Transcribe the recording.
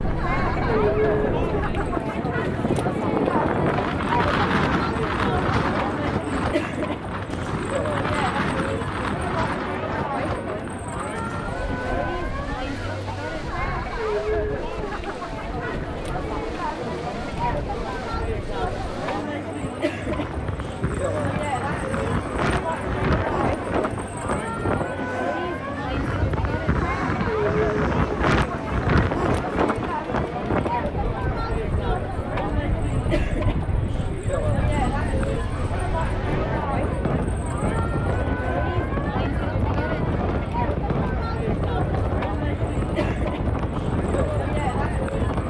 (no speech)